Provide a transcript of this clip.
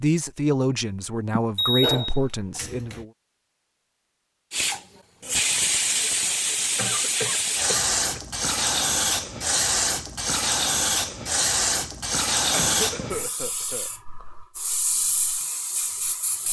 These theologians were now of great importance in the world.